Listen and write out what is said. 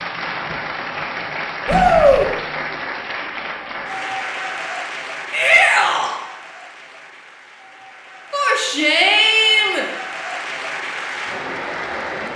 (no speech)